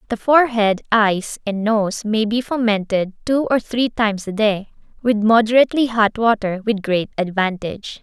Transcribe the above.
The forehead, eyes, and nose may be fomented 2 or 3 times a day, with moderately hot water with great advantage.